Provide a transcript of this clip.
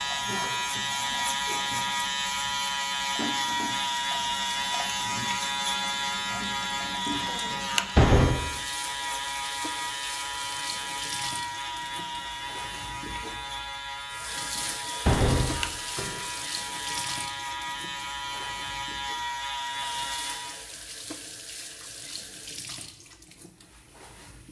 (no speech)